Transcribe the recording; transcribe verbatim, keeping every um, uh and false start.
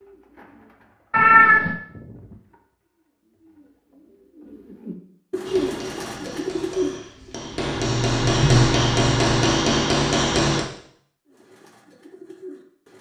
(no speech)